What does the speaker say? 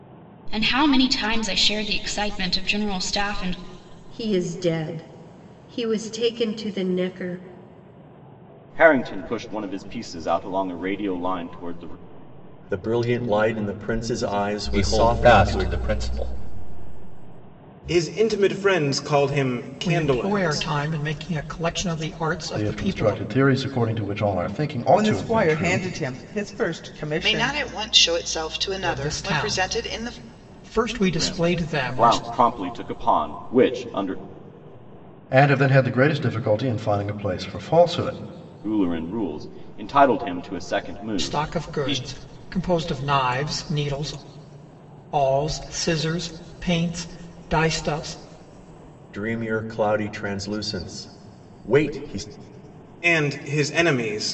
And how many times I shared the excitement of General Staff and... He is dead. He was taken to the Neckar. Harrington pushed one of his pieces out along a radial line toward the... The brilliant light in the prince's eyes was soft fast to the principal. His intimate friends called him Candlelight. We employ our time in making a collection of the arts of the people. They have constructed theories according to which all our thinking ought to have been true. When the squire handed him his first commission... May not at once show itself to another when presented in the... First we displayed to them... Blount promptly took a pawn, which, under... And have then had the greatest difficulty in finding a place for falsehood. Ruler and rules entitled him to a second move. Stock of goods, composed of knives, needles, awls, scissors, paints, dye-stuffs. Dreamier, cloudy translucence. Wait, he's... And his enemies